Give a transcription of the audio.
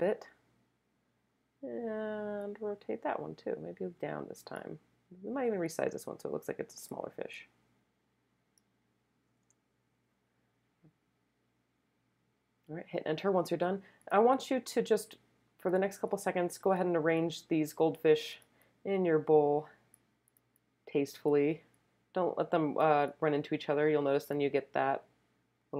bit. And rotate that one too, maybe down this time. We might even resize this one so it looks like it's a smaller fish. All right, hit enter once you're done. I want you to just, for the next couple seconds, go ahead and arrange these goldfish in your bowl tastefully. Don't let them run into each other. You'll notice then you get that